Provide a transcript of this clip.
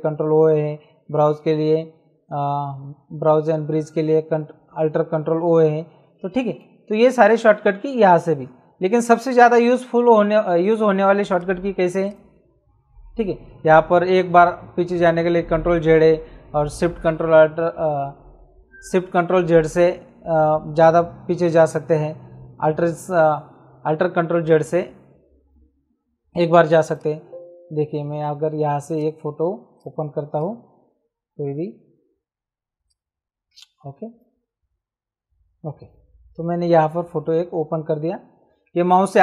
Control ओ है, browse के लिए ब्राउज एंड ब्रीज के लिए अल्टर कंट्रोल ओ है। तो ठीक है, तो ये सारे शॉर्टकट की यहाँ से भी, लेकिन सबसे ज़्यादा यूज़ होने वाले शॉर्टकट की कैसे है, ठीक है। यहाँ पर एक बार पीछे जाने के लिए कंट्रोल जेड है और शिफ्ट कंट्रोल जेड से ज़्यादा पीछे जा सकते हैं, अल्टर कंट्रोल जेड से एक बार जा सकते हैं। देखिए मैं अगर यहाँ से एक फ़ोटो ओपन करता हूँ कोई भी, ओके, तो मैंने यहाँ पर फ़ोटो एक ओपन कर दिया। ये माउस से